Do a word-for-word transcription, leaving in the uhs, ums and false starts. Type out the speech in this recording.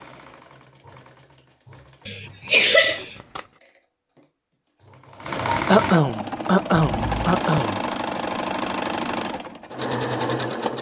Uh-oh. Uh-oh. Uh-oh.